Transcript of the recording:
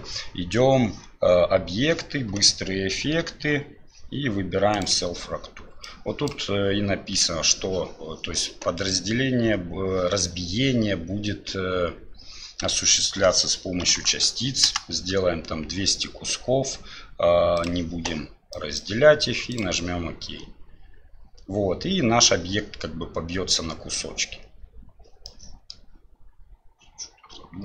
Идем объекты, быстрые эффекты и выбираем Self-Fracture. Вот тут и написано, что то есть подразделение, разбиение будет осуществляться с помощью частиц. Сделаем там 200 кусков, не будем разделять их и нажмем ОК. Вот, и наш объект как бы побьется на кусочки.